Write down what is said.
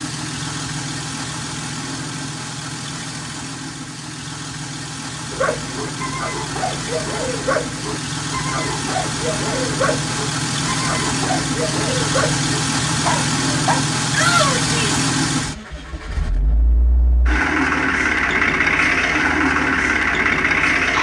(no speech)